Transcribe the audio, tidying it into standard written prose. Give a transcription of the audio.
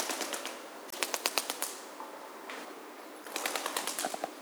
(no speech)